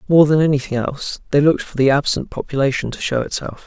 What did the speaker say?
More than anything else, they looked for the absent population to show itself.